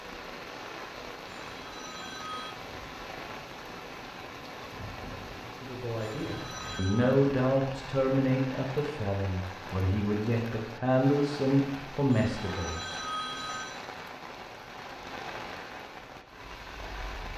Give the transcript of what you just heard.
No doubt terminate at the ferry, where he would get the candles and comestibles.